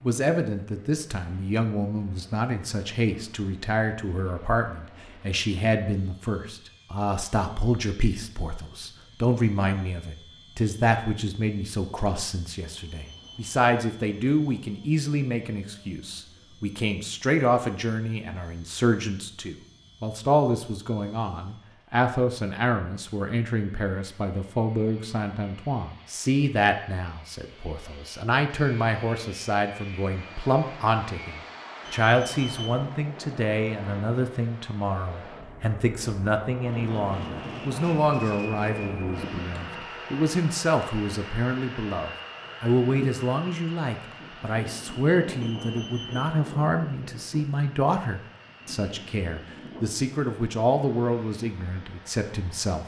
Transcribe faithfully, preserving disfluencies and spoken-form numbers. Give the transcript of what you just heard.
It was evident that this time the young woman was not in such haste to retire to her apartment as she had been the first. "Ah, stop, hold your peace, Porthos. Don't remind me of it. 'Tis that which has made me so cross since yesterday. Besides, if they do, we can easily make an excuse. We came straight off a journey and are insurgents too." Whilst all this was going on, Athos and Aramis were entering Paris by the Faubourg Saint-Antoine. "See that now," said Porthos, and I turned my horse aside from going plump onto him. "Child sees one thing today and another thing tomorrow, and thinks of nothing any longer." It was no longer a rival who was beloved. It was himself who was apparently beloved. "I will wait as long as you like, but I swear to you that it would not have harmed me to see my daughter." Such care, the secret of which all the world was ignorant except himself.